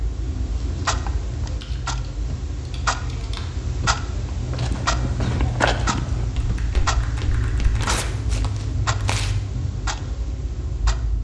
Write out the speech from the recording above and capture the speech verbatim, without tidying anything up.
(no speech)